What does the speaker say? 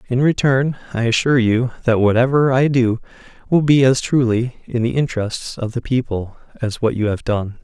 In return, I assure you that whatever I do will be as truly in the interests of the people as what you have done.